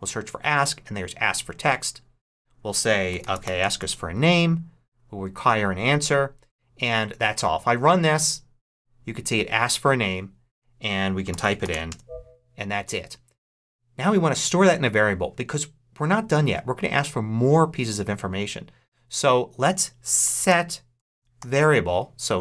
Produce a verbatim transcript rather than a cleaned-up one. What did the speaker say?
We'll search for ask and there's ask for text. We'll say, okay, ask us for a name. We'll require an answer. And that's all. If I run this, you can see it asks for a name and we can type it in and that's it. Now we want to store that in a variable because we're not done yet. We're going to ask for more pieces of information. So let's set variable. So